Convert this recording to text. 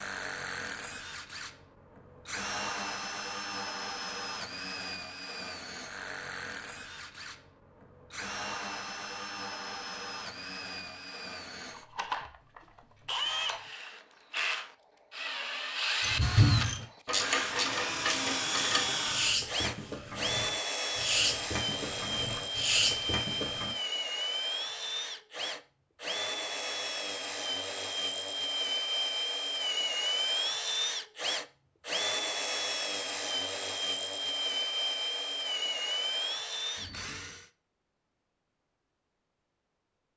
(no speech)